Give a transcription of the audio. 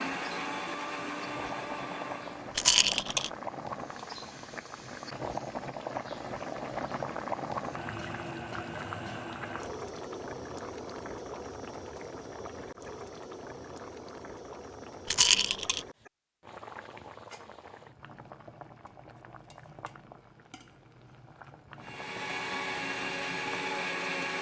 (no speech)